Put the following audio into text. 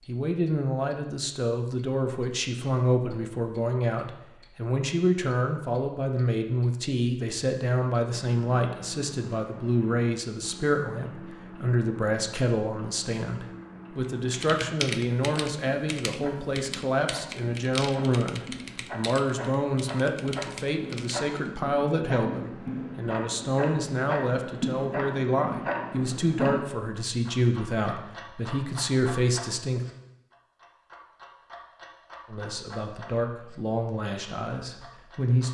He waited in the light of the stove, the door of which she flung open before going out, and when she returned, followed by the maiden with tea, they sat down by the same light, assisted by the blue rays of a spirit lamp under the brass kettle on the stand. With the destruction of the enormous abbey, the whole place collapsed in a general ruin. The martyr's bones met with the fate of the sacred pile that held them, and not a stone is now left to tell where they lie. It was too dark for her to see Jude without, but he could see her face distinctly about the dark, long-lashed eyes. When he